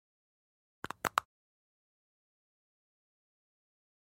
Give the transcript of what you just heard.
(no speech)